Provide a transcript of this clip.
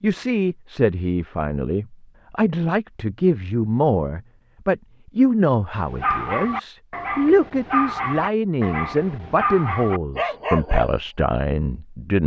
"You see," said he, finally, "I'd like to give you more, but you know how it is. Look at these linings and buttonholes." In Palestine, didn't